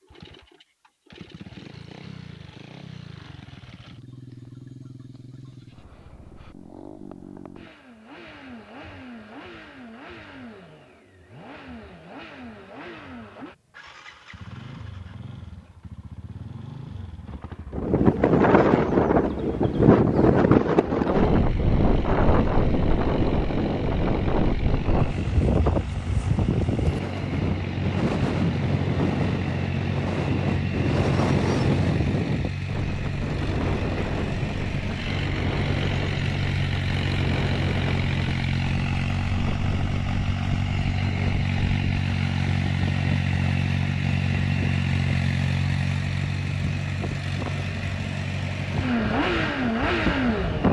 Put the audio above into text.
(no speech)